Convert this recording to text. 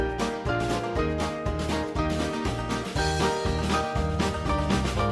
(no speech)